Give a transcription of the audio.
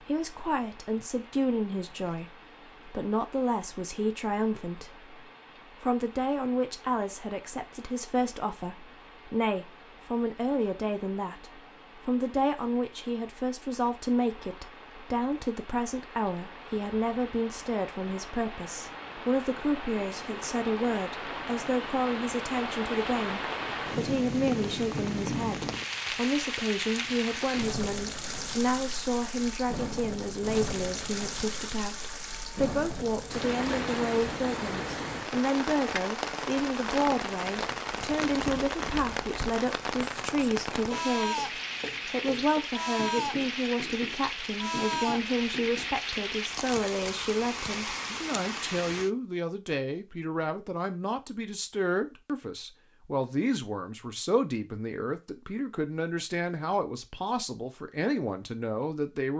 He was quiet and subdued in his joy, but not the less was he triumphant. From the day on which Alice had accepted his first offer, nay, from an earlier day than that, from the day on which he had first resolved to make it, down to the present hour, he had never been stirred from his purpose. One of the croupiers had said a word, as though calling his attention to the game, but he had merely shaken his head. On this occasion he had won his money, and Alice saw him drag it in as lazily as he had pushed it out. They both walked to the end of the row of billiards, and then Burgo, leaving the broad way, turned into a little path which led up through trees to the hills. It was well for her that he who was to be captain was one whom she respected as thoroughly as she loved him. "Didn't I tell you the other day, Peter Rabbit, that I'm not to be disturbed?" Well, these worms were so deep in the earth that Peter couldn't understand how it was possible for any one to know that they were